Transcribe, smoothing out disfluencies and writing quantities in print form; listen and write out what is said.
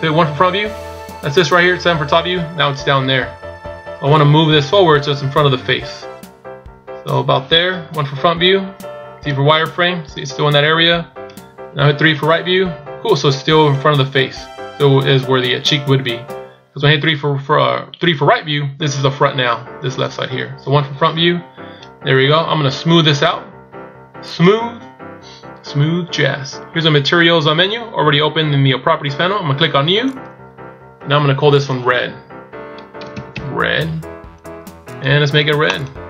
The one in front of you, that's this right here, it's set for top view, now it's down there. So I want to move this forward so it's in front of the face. So about there, 1 for front view, T for wireframe, see it's still in that area. Now hit 3 for right view, cool, so it's still in front of the face. Still is where the cheek would be. Because when I hit 3 for right view, this is the front now, this left side here. So 1 for front view, there we go. I'm going to smooth this out. Smooth jazz. Here's the materials menu, already open in the properties panel. I'm going to click on new. Now I'm going to call this one red. And let's make it red.